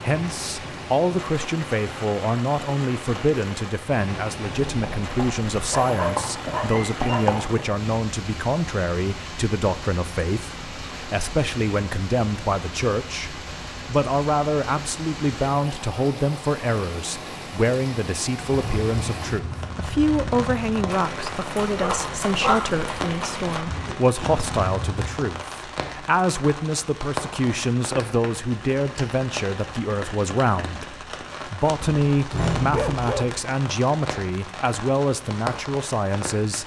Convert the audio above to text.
Hence, all the Christian faithful are not only forbidden to defend as legitimate conclusions of science those opinions which are known to be contrary to the doctrine of faith, especially when condemned by the Church, but are rather absolutely bound to hold them for errors, wearing the deceitful appearance of truth. A few overhanging rocks afforded us some shelter from the storm. Was hostile to the truth, as witnessed the persecutions of those who dared to venture that the earth was round. Botany, mathematics, and geometry, as well as the natural sciences,